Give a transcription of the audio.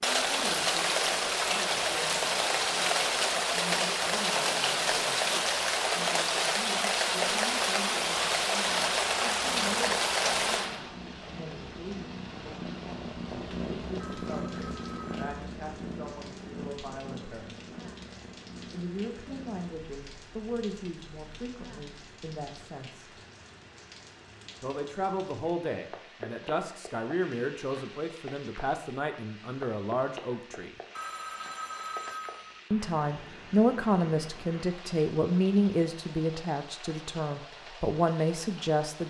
In European languages, the word is used more frequently in that sense. Well, they traveled the whole day, and at dusk, Skrymir chose a place for them to pass the night under a large oak tree. Meantime, no economist can dictate what meaning is to be attached to the term, but one may suggest that